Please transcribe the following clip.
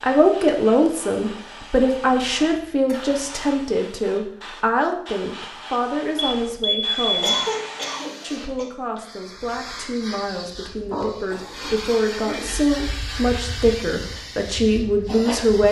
I won't get lonesome, but if I should feel just tempted to, I'll think Father is on his way home to pull across those black 2 miles between the dippers before it got so much thicker that she would lose her way.